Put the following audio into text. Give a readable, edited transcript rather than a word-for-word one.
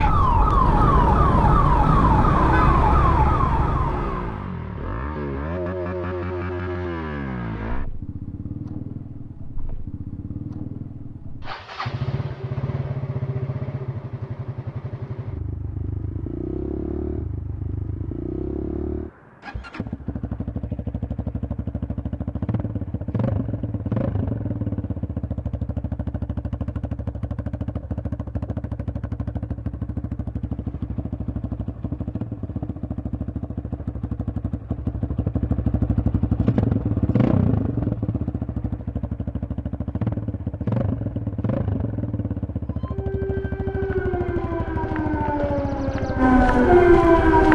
(no speech)